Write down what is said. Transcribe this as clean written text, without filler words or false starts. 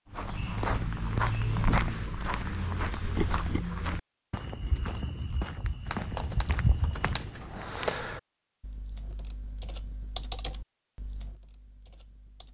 (no speech)